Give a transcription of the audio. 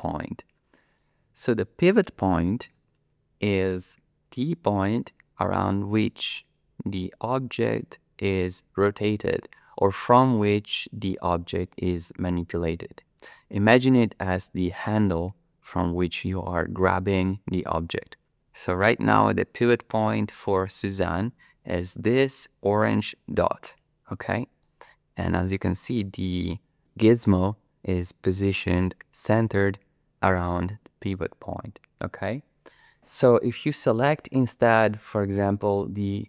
point. So the pivot point is the point around which the object is rotated or from which the object is manipulated. Imagine it as the handle from which you are grabbing the object. So right now the pivot point for Suzanne is this orange dot, okay? And as you can see, the gizmo is positioned centered around the pivot point, okay? So if you select instead, for example, the